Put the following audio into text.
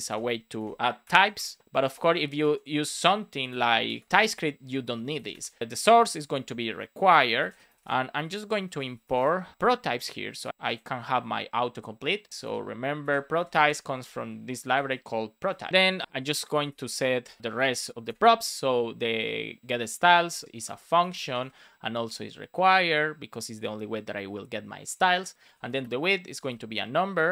a way to add types. But of course, if you use something like TypeScript, you don't need this. The source is going to be required. And I'm just going to import protypes here so I can have my autocomplete. So remember, protypes comes from this library called protype. Then I'm just going to set the rest of the props. So the getStyles is a function and also is required because it's the only way that I will get my styles. And then the width is going to be a number.